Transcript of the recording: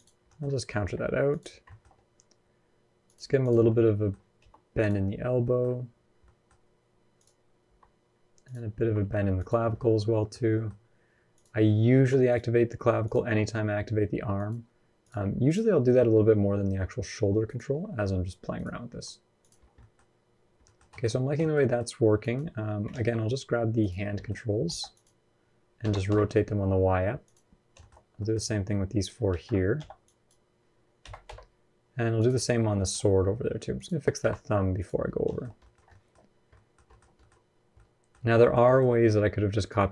I'll just counter that out. Let's give him a little bit of a bend in the elbow. And a bit of a bend in the clavicle as well too. I usually activate the clavicle anytime I activate the arm. Usually I'll do that a little bit more than the actual shoulder control as I'm just playing around with this. Okay, so I'm liking the way that's working. Again, I'll just grab the hand controls and just rotate them on the Y-up. I'll do the same thing with these 4 here. And I'll do the same on the sword over there too. I'm just going to fix that thumb before I go over. Now there are ways that I could have just copied